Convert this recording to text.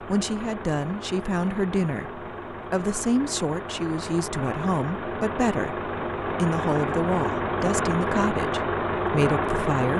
When she had done, she found her dinner, of the same sort she was used to at home, but better, in the hole of the wall, dusting the cottage, made up the fire